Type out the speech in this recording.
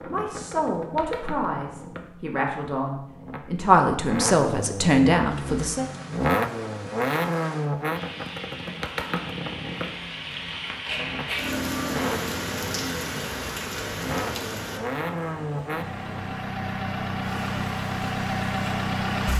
My soul, what a prize! He rattled on, entirely to himself as it turned out, for the set.